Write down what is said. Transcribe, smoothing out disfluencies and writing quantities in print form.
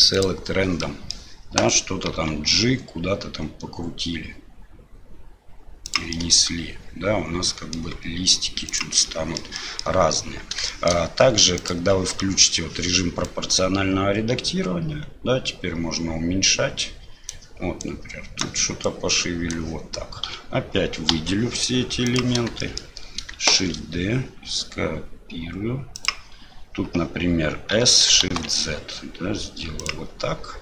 select random. Да, что-то там G куда-то там покрутили. Перенесли. Да, у нас как бы листики чуть станут разные. Также, когда вы включите вот режим пропорционального редактирования, да, теперь можно уменьшать. Вот, например, тут что-то пошевелю вот так. Опять выделю все эти элементы. Shift-D, скопирую. Тут, например, S, Shift-Z. Да, сделаю вот так.